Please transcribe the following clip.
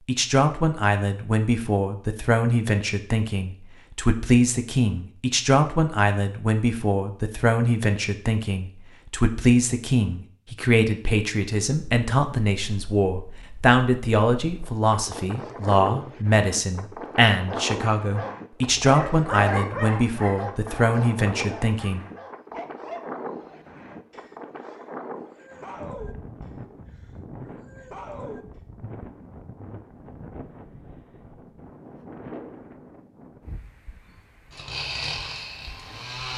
Each dropped one eyelid when before the throne he ventured thinking 'twould please the king. Each dropped one eyelid when before the throne he ventured thinking 'twould please the king. He created patriotism and taught the nations war, founded theology, philosophy, law, medicine, and Chicago. Each dropped one eyelid when before the throne he ventured thinking.